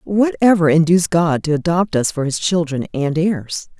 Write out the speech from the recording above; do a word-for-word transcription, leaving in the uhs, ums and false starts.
Whatever induced God to adopt us for His children and heirs?